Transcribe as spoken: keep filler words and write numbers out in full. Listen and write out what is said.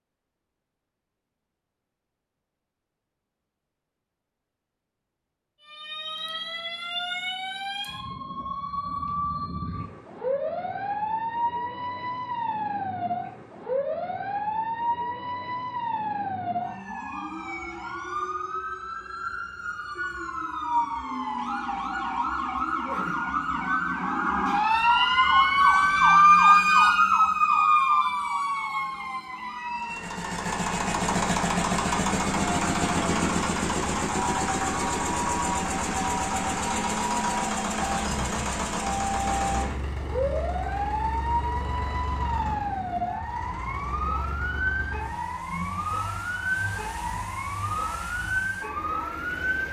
(no speech)